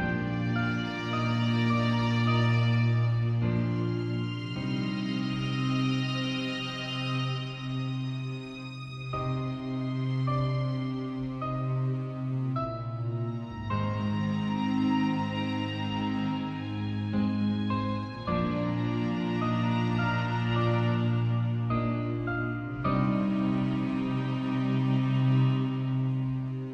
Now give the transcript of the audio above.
(no speech)